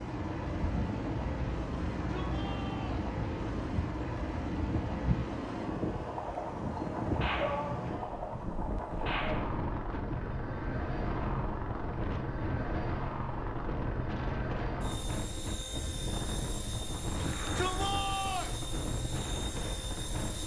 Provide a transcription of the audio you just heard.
(no speech)